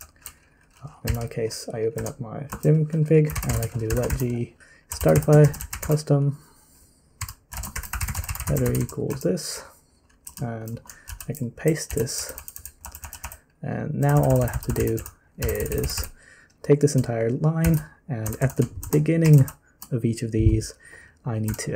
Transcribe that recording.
In my case, I open up my Vim config and I can do letg startify custom header equals this, and I can paste this, and now all I have to do is take this entire line, and at the beginning of each of these I need to